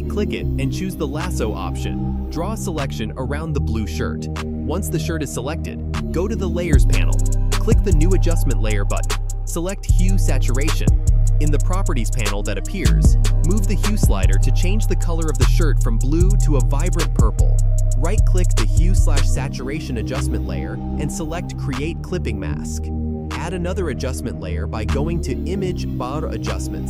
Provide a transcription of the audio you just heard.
Click it and choose the lasso option. Draw a selection around the blue shirt. Once the shirt is selected, go to the Layers panel. Click the New Adjustment Layer button. Select Hue Saturation. In the Properties panel that appears, move the hue slider to change the color of the shirt from blue to a vibrant purple. Right-click the Hue/Saturation adjustment layer and select Create Clipping Mask. Add another adjustment layer by going to Image Bar Adjustments.